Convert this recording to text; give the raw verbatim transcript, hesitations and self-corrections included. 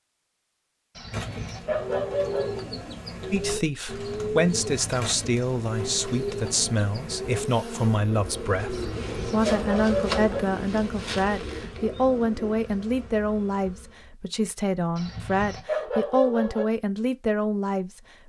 Sweet thief, whence didst thou steal thy sweet that smells, if not from my love's breath? Mother and Uncle Edgar and Uncle Fred, they all went away and lived their own lives, but she stayed on. Fred, they all went away and lived their own lives,